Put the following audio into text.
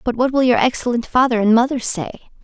But what will your excellent father and mother say?